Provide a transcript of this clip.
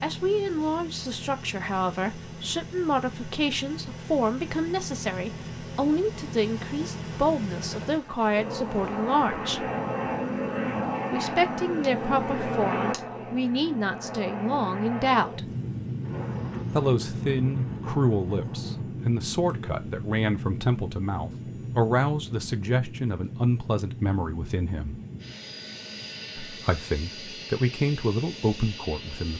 As we enlarge the structure, however, certain modifications of form become necessary, owing to the increased boldness of the required supporting arch. Respecting their proper form, we need not stay long in doubt. Othello's thin, cruel lips, and the sword cut that ran from temple to mouth, aroused the suggestion of an unpleasant memory within him. I think that we came to a little open court within the